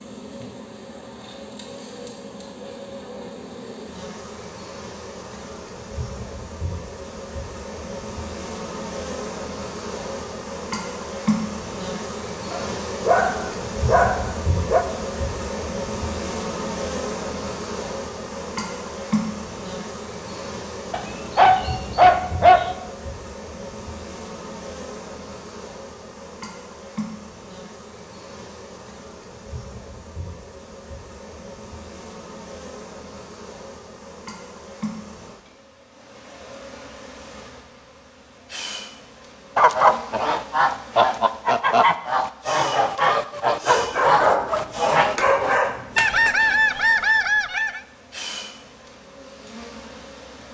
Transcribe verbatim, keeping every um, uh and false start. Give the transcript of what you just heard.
(no speech)